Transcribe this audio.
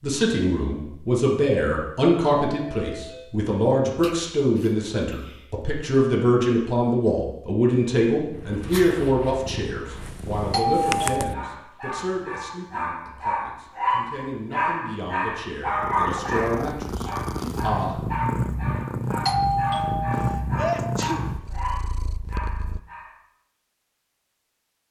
The sitting room was a bare, uncarpeted place, with a large brick stove in the centre, a picture of the Virgin upon the wall, a wooden table, and 3 or 4 rough chairs, while the little dens that served as sleeping apartments, containing nothing beyond a chair and a straw mattress.